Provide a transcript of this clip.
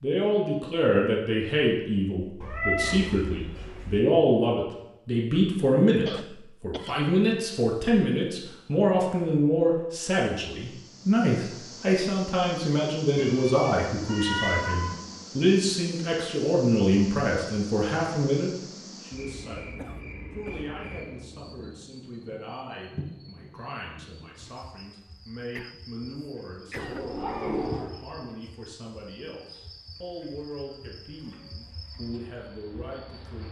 They all declare that they hate evil, but secretly, they all love it. They beat for a minute, for 5 minutes, for 10 minutes, more often and more savagely. Nice. I sometimes imagine that it was I who crucified him. Liz seemed extraordinarily impressed, and for half a minute, she was silent. Truly, I hadn't suffered simply that I, my crimes and my sufferings, may manure the soul of harmony for somebody else. Whole world a being who would have the right to